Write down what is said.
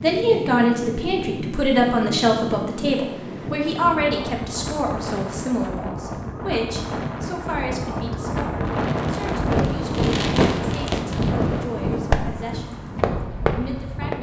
Then he had gone into the pantry to put it up on the shelf above the table, where he already kept a score or so of similar ones, which, so far as could be discovered, served to amuse Peter in his haste to secure the boy's possession. Amid the fragments